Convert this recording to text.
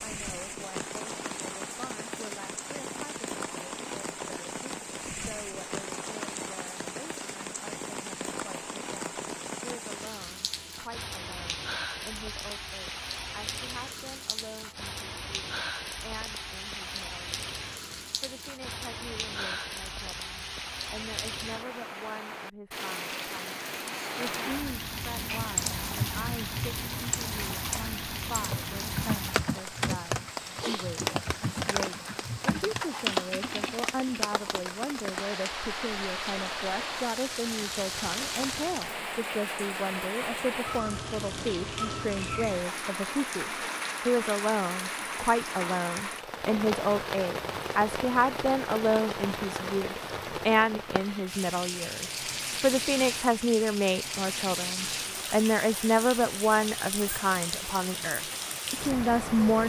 I know what they respond to like 3 or 5 so what they were doing there in the basement, I think having quite good job. He was alone, quite alone, in his old age, as he has been alone in his youth and in his middle age. For the Phoenix has neither moved nor Jedi, and there is never but one of his kind. With wings spread wide, and eyes fixed into you upon the spot where the sun first died, he waited. And future generations will undoubtedly wonder where this peculiar kind of flesh got its unusual tongue and tail, just as we wonder as they performed little feats and strange ways of the cuckoo. He was alone, quite alone, in his old age, as he had been alone in his youth and in his middle years. For the Phoenix has neither mate nor children, and there is never but one of his kind upon the earth. Speaking thus more